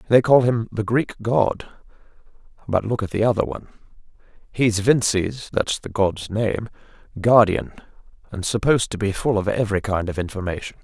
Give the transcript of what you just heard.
They call him the Greek god. But look at the other one. He's Vinces, that's the god's name, guardian, and supposed to be full of every kind of information.